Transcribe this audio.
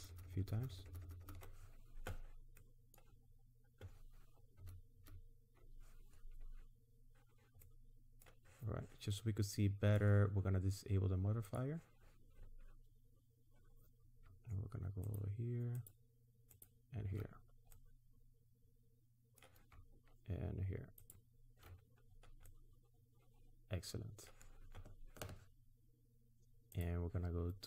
a few times. All right, just so we could see better, we're gonna disable the modifier. And we're gonna go over here and here and here. Excellent. And we're gonna go